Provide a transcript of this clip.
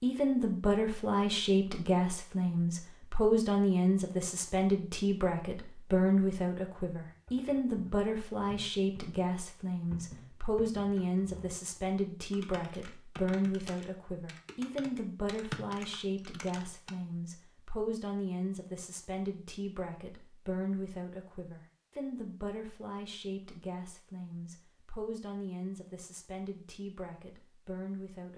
Even the butterfly-shaped gas flames posed on the ends of the suspended T-bracket burned without a quiver. Even the butterfly-shaped gas flames posed on the ends of the suspended T-bracket burned without a quiver. Even the butterfly-shaped gas flames posed on the ends of the suspended T-bracket burned without a quiver. Even the butterfly-shaped gas flames posed on the ends of the suspended T-bracket burned without